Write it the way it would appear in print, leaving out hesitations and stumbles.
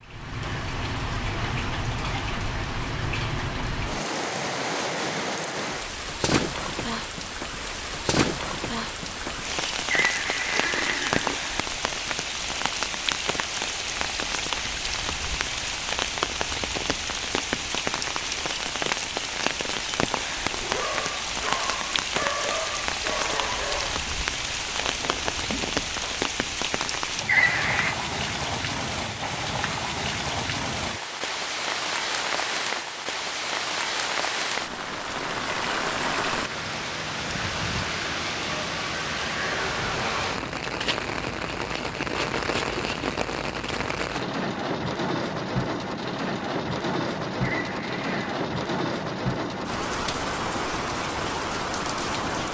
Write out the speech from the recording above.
(no speech)